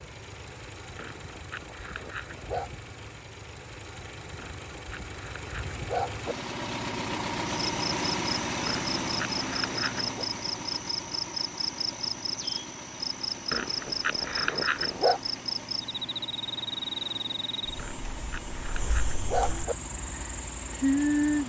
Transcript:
(no speech)